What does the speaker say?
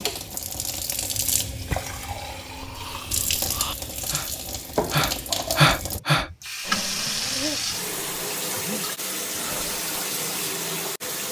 (no speech)